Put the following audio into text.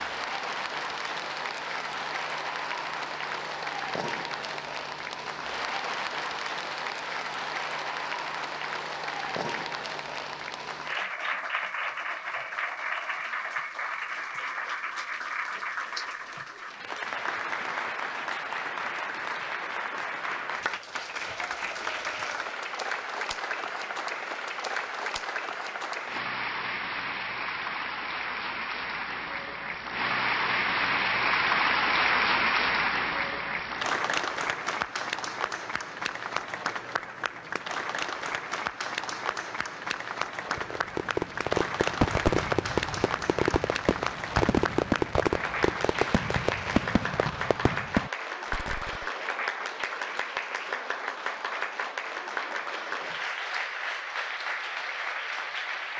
(no speech)